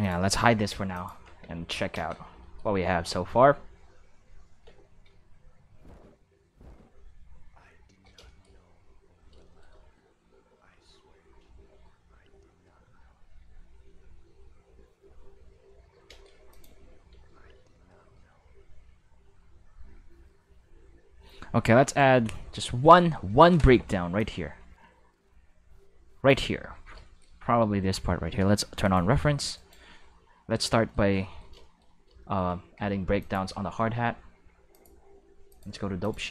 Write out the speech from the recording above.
Yeah, let's hide this for now and check out what we have so far. Okay, let's add just one breakdown right here. Right here. Probably this part right here. Let's turn on reference. Let's start by adding breakdowns on the hard hat. Let's go to dope sheet.